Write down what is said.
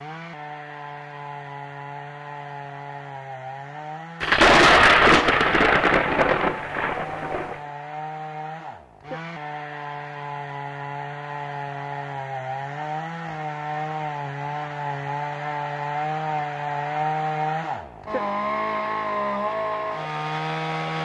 (no speech)